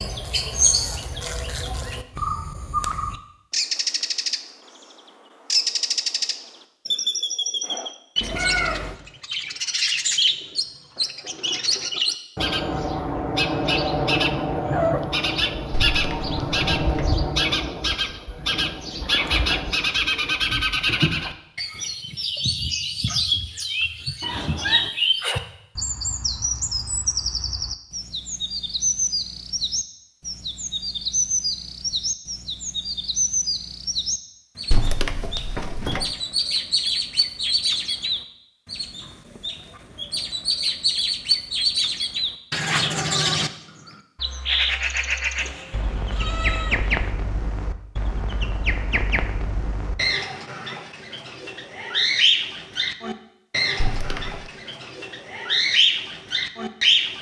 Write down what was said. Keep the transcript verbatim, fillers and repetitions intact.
(no speech)